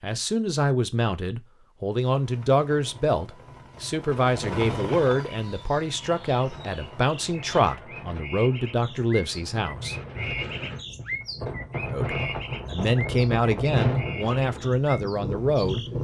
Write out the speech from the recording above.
As soon as I was mounted, holding on to Dogger's belt, the supervisor gave the word and the party struck out at a bouncing trot on the road to Dr. Livesey's house. The men came out again, one after another on the road,